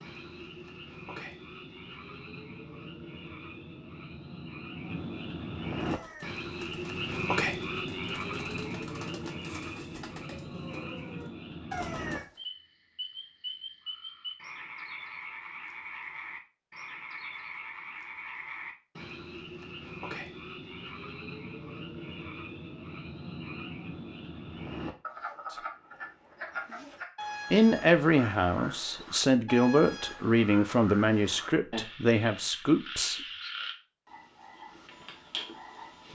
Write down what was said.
Okay. Okay. Okay. In every house, said Gilbert, reading from the manuscript, they have scoops.